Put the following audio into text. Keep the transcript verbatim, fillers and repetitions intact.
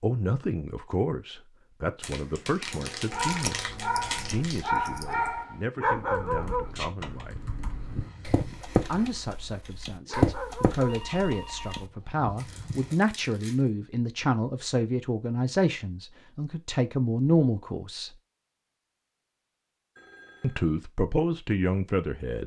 Oh, nothing, of course. That's one of the first marks of genius. Genius, as you know, never can come down to common life. Under such circumstances, the proletariat's struggle for power would naturally move in the channel of Soviet organizations and could take a more normal course. Tooth proposed to young Featherhead